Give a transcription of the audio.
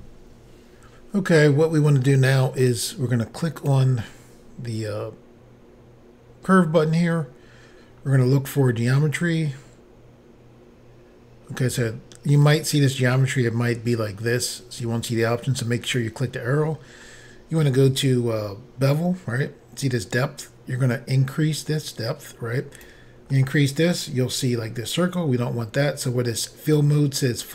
Okay, what we want to do now is we're going to click on the curve button here. We're going to look for geometry. Okay, so you might see this geometry. It might be like this, so you won't see the option, so make sure you click the arrow. You want to go to bevel, right? See this depth? You're going to increase this depth, right? You increase this, you'll see like this circle. We don't want that. So what this fill mode says